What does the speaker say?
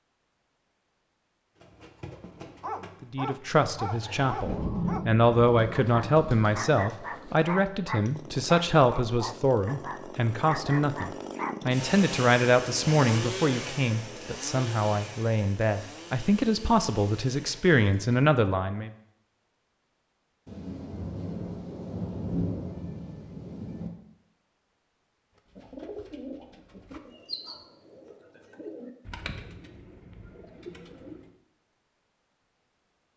the deed of trust of his chapel, and although I could not help him myself, I directed him to such help as was thorough, and cost him nothing. I intended to write it out this morning before you came, but somehow I lay in bed. I think it is possible that his experience in another line may...